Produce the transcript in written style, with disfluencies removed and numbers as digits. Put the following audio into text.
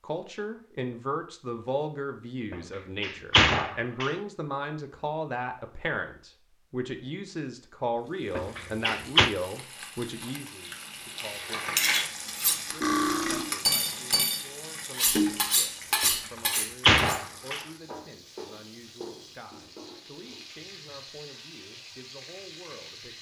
Culture inverts the vulgar views of nature and brings the mind to call that apparent, which it uses to call real, and that real, which it uses to call different. Or through the tints of unusual sky. So each change in our point of view gives the whole world a picture.